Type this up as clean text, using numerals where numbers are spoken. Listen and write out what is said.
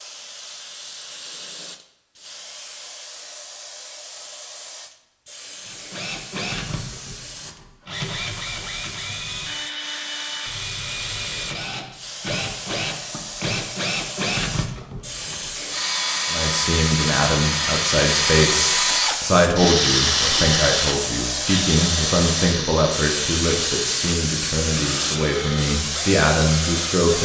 I've seen an atom outside space, as I told you, or think I told you, speaking with unthinkable effort through lips that seemed eternities away from me. The atom who strove to